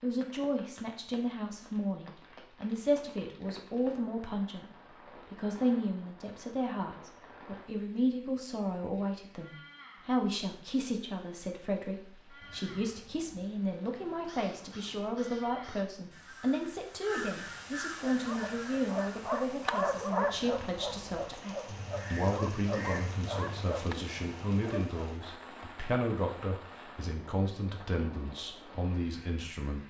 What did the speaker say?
It was a joy snatched in the house of mourning, and the zest of it was all the more pungent, because they knew in the depths of their hearts what irremediable sorrow awaited them. "How we shall kiss each other!" said Frederick. "She used to kiss me, and then look in my face to be sure I was the right person, and then set to again." Mrs. Thornton was reviewing all the probable cases in which she had pledged herself to act. While the prima donna consults her physician only at intervals, the piano doctor is in constant attendance on these instruments.